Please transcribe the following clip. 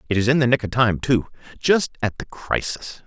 It is in the nick of time, too, just at the crisis.